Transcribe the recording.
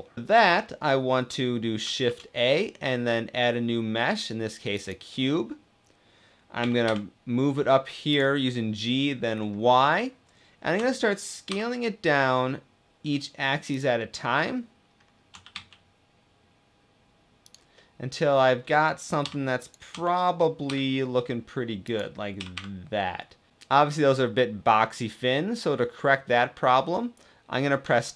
For that, I want to do Shift A and then add a new mesh, in this case a cube. I'm going to move it up here using G, then Y. And I'm going to start scaling it down each axis at a time until I've got something that's probably looking pretty good, like that. Obviously those are a bit boxy fins, so to correct that problem, I'm going to press